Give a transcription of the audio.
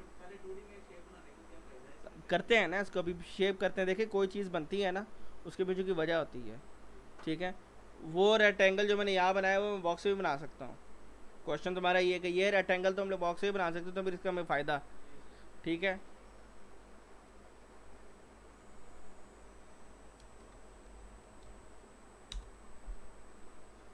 करते हैं ना, इसको अभी शेप करते हैं। देखिए कोई चीज़ बनती है ना, उसके पीछे की वजह होती है, ठीक है। वो रेक्टेंगल जो मैंने यहाँ बनाया वो मैं बॉक्स में भी बना सकता हूँ। क्वेश्चन तुम्हारा ये है कि ये रेक्टेंगल तो हम लोग बॉक्स में भी बना सकते हैं, तो फिर इसका हमें फ़ायदा, ठीक है।